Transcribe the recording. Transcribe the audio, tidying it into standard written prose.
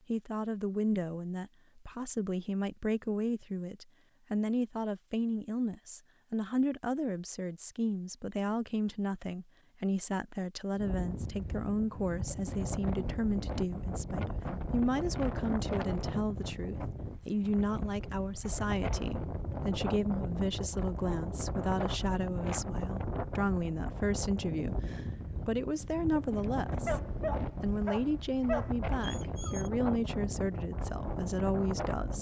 He thought of the window, and that possibly he might break away through it, and then he thought of feigning illness, and 100 other absurd schemes, but they all came to nothing, and he sat there to let events take their own course, as they seemed determined to do in spite of him. "You might as well come to it and tell the truth, that you do not like our society." And she gave him a vicious little glance, without a shadow of a smile, strongly in that first interview, but it was there nevertheless. And when Lady Jane led me back, your real nature asserted itself, as it always does.